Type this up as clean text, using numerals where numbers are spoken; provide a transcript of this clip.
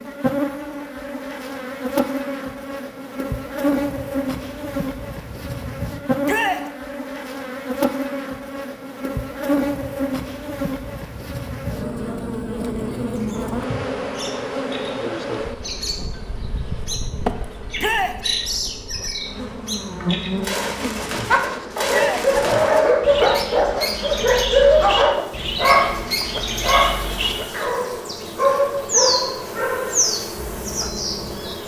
(no speech)